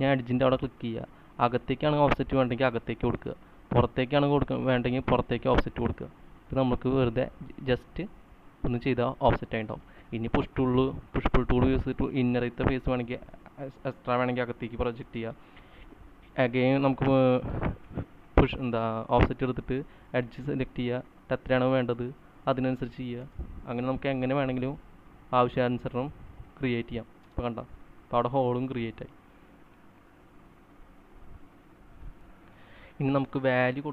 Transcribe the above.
ഞാൻ എഡ്ജിൻ്റെ അവിടെ ക്ലിക്ക് ചെയ്യുക. അകത്തേക്കാണെങ്കിൽ ഓഫ്സെറ്റ് വേണ്ടെങ്കിൽ അകത്തേക്ക് കൊടുക്കുക, പുറത്തേക്കാണെങ്കിൽ വേണ്ടെങ്കിൽ പുറത്തേക്ക് ഓഫ്സെറ്റ് കൊടുക്കുക. അപ്പോൾ നമുക്ക് വെറുതെ ജസ്റ്റ് ഒന്ന് ചെയ്താൽ ഓഫ്സെറ്റ് ആയിട്ടുണ്ടാവും. ഇനി പുഷ് പുൾ ടൂൾ യൂസ് ചെയ്തിട്ട് ഇന്നറത്തെ ഫേസ് വേണമെങ്കിൽ എക്സ്ട്രാ വേണമെങ്കിൽ അകത്തേക്ക് പ്രൊജക്റ്റ് ചെയ്യുക. അഗെയിൻ നമുക്ക് ഓഫ്സെറ്റ് എടുത്തിട്ട് എഡ്ജ് സെലക്ട് ചെയ്യുക, എത്രയാണോ വേണ്ടത് അതിനനുസരിച്ച് ചെയ്യുക. അങ്ങനെ നമുക്ക് എങ്ങനെ വേണമെങ്കിലും ആവശ്യാനുസരണം ക്രിയേറ്റ് ചെയ്യാം. ഇപ്പോൾ കണ്ട, അപ്പോൾ അവിടെ ഹോളും ക്രിയേറ്റ് ആയി. ഇനി നമുക്ക് വാല്യൂ